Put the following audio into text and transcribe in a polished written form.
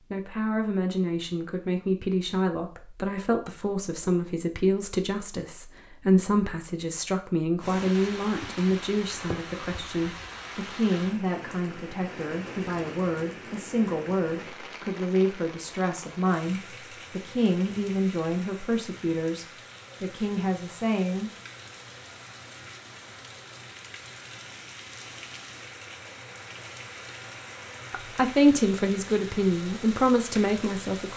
No power of imagination could make me pity Shylock, but I felt the force of some of his appeals to justice, and some passages struck me in quite a new light on the Jewish side of the question. The king, that kind protector, who by a word, a single word, could relieve her distress of mind, the king even joined her persecutors. The king has a saying, I thanked him for his good opinion, and promised to make myself acquainted